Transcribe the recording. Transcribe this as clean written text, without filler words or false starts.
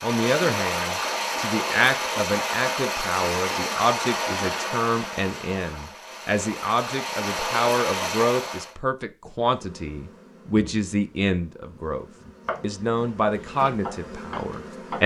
On the other hand, to the act of an active power, the object is a term and end, as the object of the power of growth is perfect quantity, which is the end of growth, is known by the cognitive power.